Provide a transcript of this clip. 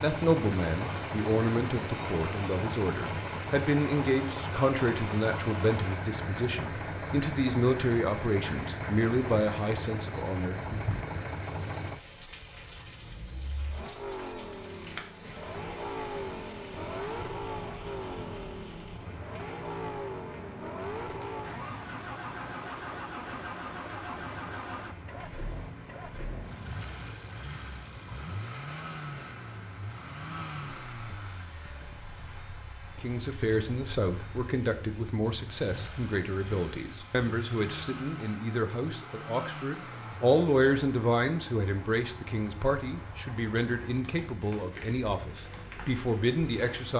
That nobleman, the ornament of the court and of his order, had been engaged, contrary to the natural bent of his disposition, into these military operations merely by a high sense of honor. King's affairs in the south were conducted with more success and greater abilities. Members who had sitten in either house at Oxford, all lawyers and divines who had embraced the king's party, should be rendered incapable of any office, be forbidden the exercise